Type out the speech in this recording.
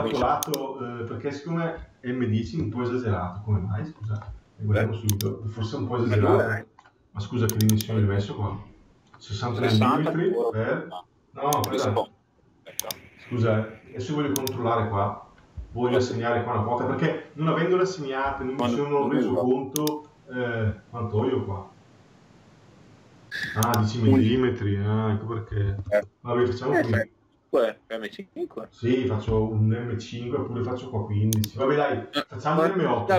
calcolato perché siccome mi dici un po' esagerato, come mai? Scusa, guardiamo subito, forse un po' esagerato. Ma scusa, che dimensioni hai messo qua? 60 mm per... No, scusa, adesso voglio controllare qua, voglio assegnare qua una quota, perché non avendola assegnata, non mi sono reso conto quanto ho io qua. Ah, 10 mm, ecco perché. Vabbè, facciamo qui. M5? Sì, faccio un M5 oppure faccio qua 15. Vabbè dai, facciamo un M8.